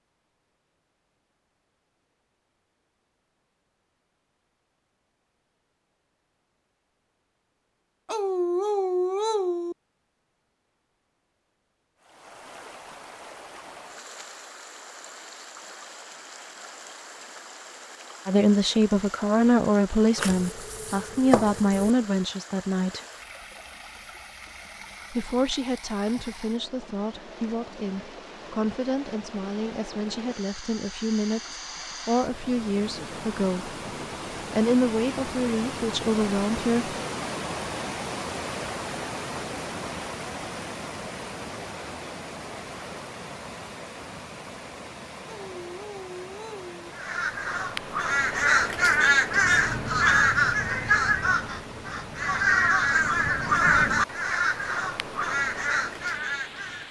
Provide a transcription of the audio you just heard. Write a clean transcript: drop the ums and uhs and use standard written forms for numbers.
Either in the shape of a coroner or a policeman, asked me about my own adventures that night. Before she had time to finish the thought, he walked in, confident and smiling as when she had left him a few minutes or a few years ago. And in the wave of relief which overwhelmed her,